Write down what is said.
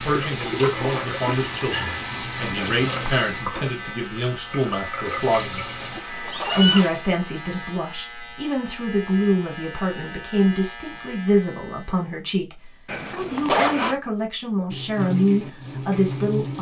Pershing had whipped one of the farmer's children, and the enraged parent intended to give the young schoolmaster a flogging. And here I fancied that a blush, even through the gloom of the apartment, became distinctly visible upon her cheek. Have you any recollection, mon cher ami, of this little